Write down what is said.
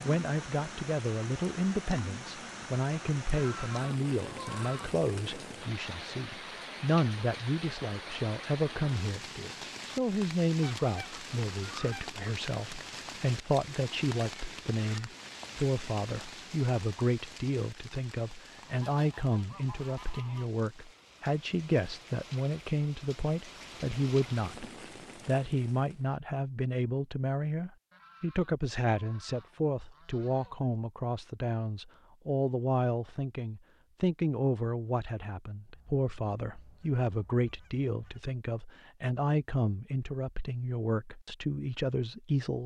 When I've got together a little independence, when I can pay for my meals and my clothes, you shall see. None that you dislike shall ever come here, dear." "So his name is Ralph," Mildred said to herself, and thought that she liked the name. "Poor father, you have a great deal to think of, and I come interrupting your work." Had she guessed that when it came to the point that he would not, that he might not have been able to marry her? He took up his hat and set forth to walk home across the downs, all the while thinking over what had happened. "Poor father, you have a great deal to think of, and I come interrupting your work," to each other's easels.